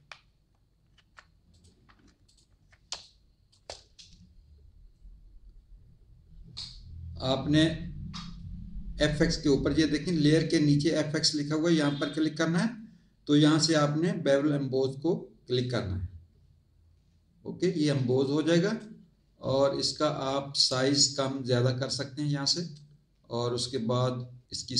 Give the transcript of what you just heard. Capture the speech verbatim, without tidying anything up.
आपने F x के ऊपर ये देखें लेयर के नीचे एफ एक्स लिखा हुआ है, यहाँ पर क्लिक करना है। तो यहाँ से आपने बेवल एम्बोज को क्लिक करना है। ओके, ये एम्बोज हो जाएगा और इसका आप साइज कम ज़्यादा कर सकते हैं यहाँ से। और उसके बाद इसकी